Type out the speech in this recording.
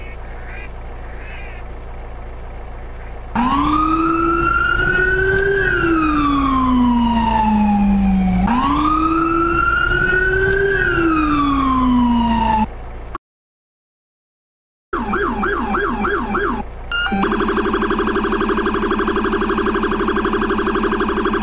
(no speech)